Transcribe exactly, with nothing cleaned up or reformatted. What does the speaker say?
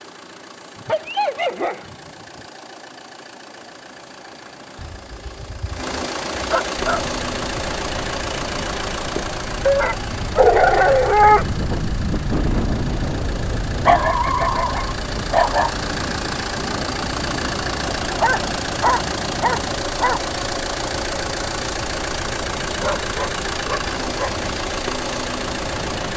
(no speech)